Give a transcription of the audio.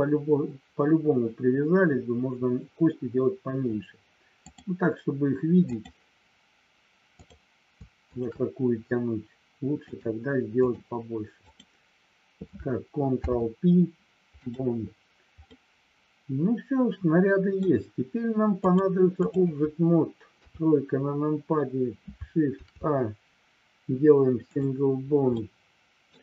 по-любому привязались бы, можно кости делать поменьше. Ну так, чтобы их видеть, за какую тянуть, лучше тогда сделать побольше. Так, Ctrl-P, Bond. Ну все, снаряды есть. Теперь нам понадобится Object Mode. Тройка на нампаде, Shift-A. Делаем Single Bond.